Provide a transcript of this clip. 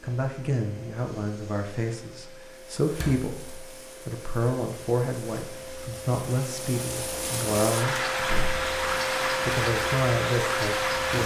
Come back again, the outlines of our faces, so feeble that a pearl on forehead white comes not less speedily into our eyes, because our smile this like